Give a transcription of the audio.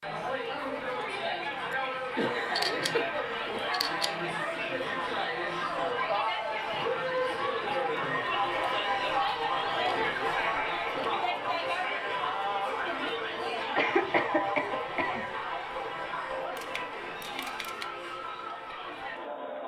(no speech)